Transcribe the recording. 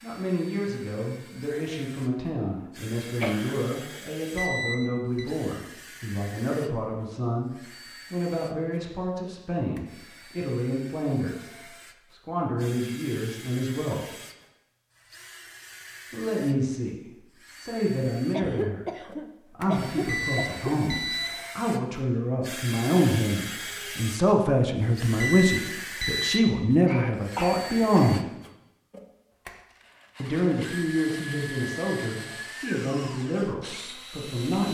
Not many years ago, there issued from a town in Eastern Europe a hidalgo nobly born, who, like another prodigal son, went about various parts of Spain, Italy, and Flanders, squandering his years and his wealth. Let me see. Say that I marry her. I will keep her close at home. I will train her up to my own hand, and so fashion her to my wishes that she will never have a thought beyond me. During the few years he has been a soldier, he has only been liberal, but from not